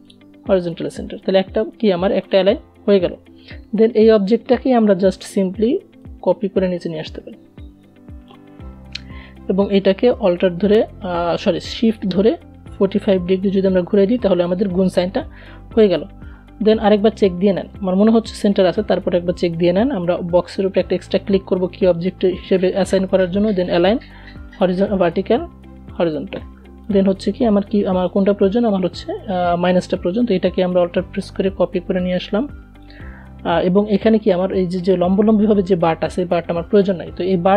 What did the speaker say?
Horizontal centre. তাহলে একটা কি আমার একটা অ্যালাইন হয়ে গেল। দেন এই অবজেক্টটাকে আমরা জাস্ট সিম্পলি কপি করে নিচে নিয়ে আসতে পারি এবং এটাকে অল্টার ধরে শিফট ধরে 45 ডিগ্রি যদি আমরা ঘুরে দিই তাহলে আমাদের গুণ সাইনটা হয়ে গেল। দেন আরেকবার চেক দিয়ে নেন, আমার মনে হচ্ছে সেন্টার আছে, তারপর একবার চেক দিয়ে নেন। আমরা বক্সের উপরে একটা এক্সট্রা ক্লিক করব কি অবজেক্ট হিসেবে অ্যাসাইন করার জন্য। দেন অ্যালাইন ভার্টিক্যাল হরিজন্টাল। দেন হচ্ছে কি আমার কোনটা প্রয়োজন, আমার হচ্ছে মাইনাসটা প্রয়োজন। তো এটাকে আমরা অল্টার প্রেস করে কপি করে নিয়ে আসলাম এবং এখানে কি আমার এই যে লম্বলম্বিভাবে যে বারটা আছে এই বারটা আমার প্রয়োজন নাই। তো এই বার